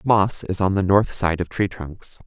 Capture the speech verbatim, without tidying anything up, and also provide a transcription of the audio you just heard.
Moss is on the north side of tree trunks.